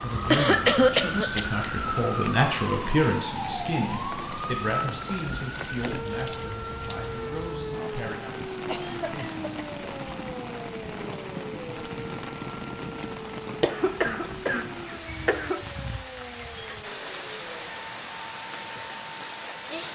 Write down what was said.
But again, this does not recall the natural appearance of the skin. It rather seems as if the old master has applied the roses of paradise in places of the earth.